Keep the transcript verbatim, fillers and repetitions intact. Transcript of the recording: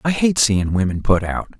I hate seeing women put out.